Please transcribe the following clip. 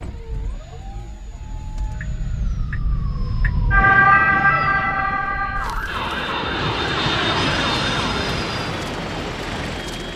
(no speech)